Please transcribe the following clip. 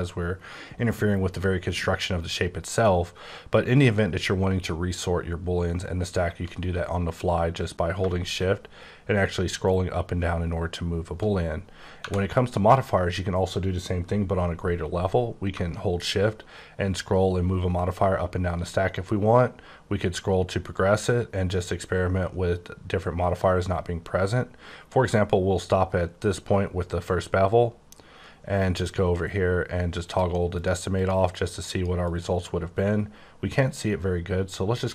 as we're interfering with the very construction of the shape itself. But in the event that you're wanting to resort your booleans in the stack, you can do that on the fly just by holding shift and actually scrolling up and down in order to move a boolean. When it comes to modifiers, you can also do the same thing, but on a greater level. We can hold shift and scroll and move a modifier up and down the stack if we want. We could scroll to progress it and just experiment with different modifiers not being present. For example, we'll stop at this point with the first bevel and just go over here and just toggle the decimate off just to see what our results would have been. We can't see it very good, so let's just